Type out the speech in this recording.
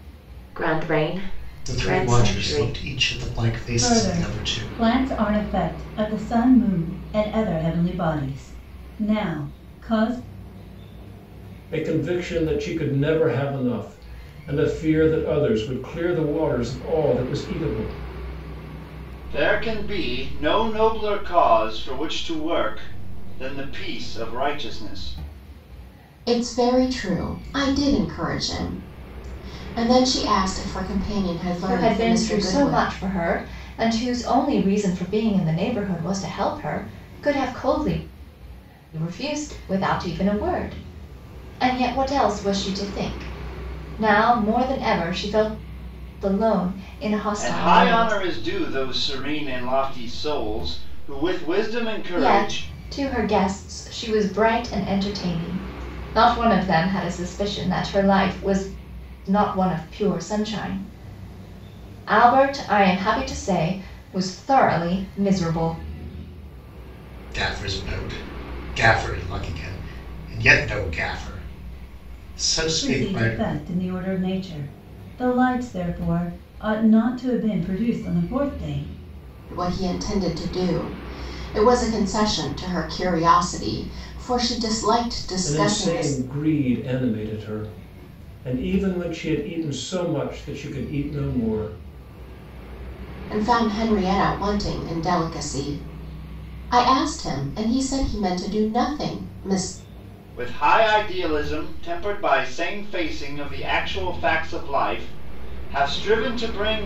Grand Rain. The three watchers looked each at the blank faces of the other two. Plants are an effect of the sun, moon, and other heavenly bodies. Now, cause a conviction that she could never have enough, and a fear that others would clear the waters of all that was eatable. There can be no nobler cause for which to work than the peace of righteousness. It's very true. I did encourage him. And then she asked if her companion had learned from Mr. Goodwin. Who had been through so much for her, and whose only reason for being in the neighborhood was to help her, could have coldly refused without even a word. And yet what else was she to think? Now, more than ever, she felt alone in a hostile world. And high honor is due those serene and lofty souls who with wisdom and courage... Yet, to her guests, she was bright and entertaining. Not one of them had a suspicion that her life was not one of pure sunshine. Albert, I am happy to say, was thoroughly miserable. Gaffer's boat. Gaffer Luckingham, and yet no Gaffer. So speak right. Effect in the order of nature. The lights, therefore, ought not to have been produced on the fourth day. What he intended to do. It was a concession to her curiosity, for she disliked discussing this. An insane greed animated her, and even when she had eaten so much that she could eat no more. And found Henrietta wanting in delicacy. I asked him, and he said he meant to do nothing, Miss... With high idealism, tempered by sane facing of the actual facts of life, have striven to bring